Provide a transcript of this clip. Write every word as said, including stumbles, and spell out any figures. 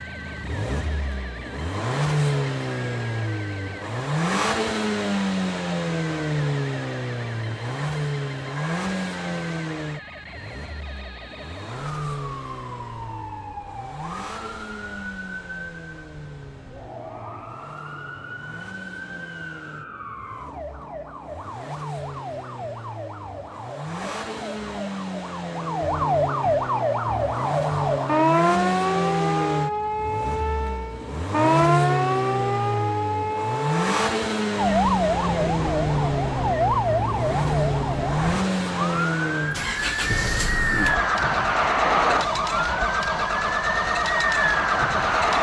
(no speech)